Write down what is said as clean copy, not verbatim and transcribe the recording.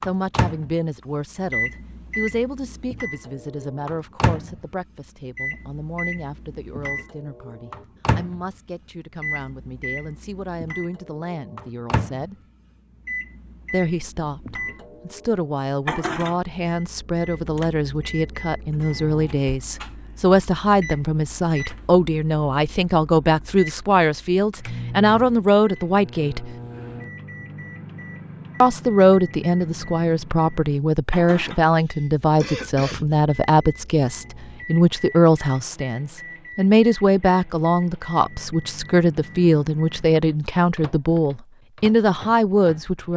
So much having been, as it were, settled, he was able to speak of his visit as a matter of course at the breakfast table on the morning after the Earl's dinner party. "I must get you to come round with me, Dale, and see what I am doing to the land," the Earl said. There he stopped, and stood a while with his broad hands spread over the letters which he had cut in those early days, so as to hide them from his sight. "Oh dear no, I think I'll go back through the Squire's fields, and out on the road at the White Gate." Across the road at the end of the Squire's property, where the parish of Allington divides itself from that of Abbot's Guest, in which the Earl's house stands, and made his way back along the copse which skirted the field in which they had encountered the bull, into the high woods which were